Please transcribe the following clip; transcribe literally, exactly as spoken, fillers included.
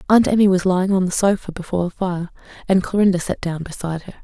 Aunt Emmy was lying on the sofa before the fire, and Clorinda sat down beside her.